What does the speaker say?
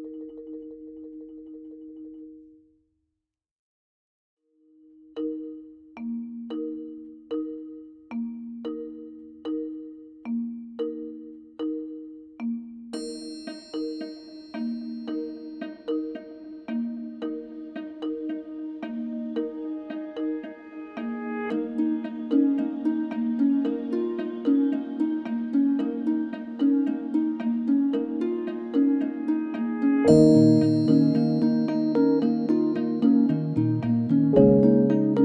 (no speech)